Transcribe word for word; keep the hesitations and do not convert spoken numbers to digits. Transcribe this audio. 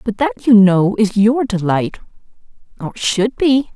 But that, you know, is your delight, or should be.